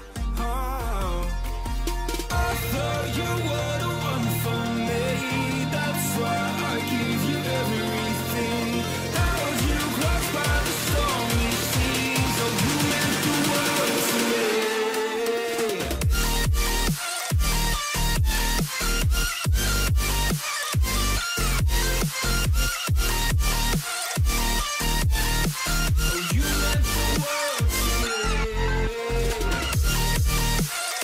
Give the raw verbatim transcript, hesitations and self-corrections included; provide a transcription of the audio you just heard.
Oh, I thought you were the one for me. That's why I give you everything. Held you close by the stormy seas. Oh, you meant the world to me.